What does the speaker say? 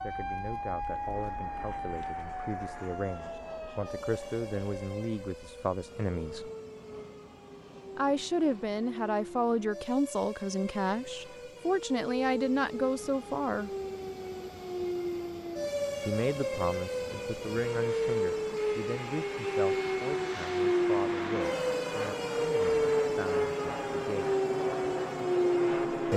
There could be no doubt that all had been calculated and previously arranged. Monte Cristo then was in league with his father's enemies. I should have been had I followed your counsel, Cousin Cash. Fortunately, I did not go so far. He made the promise and put the ring on his finger. He then grouped himself before the time his father would, and at the same moment found himself at the gate.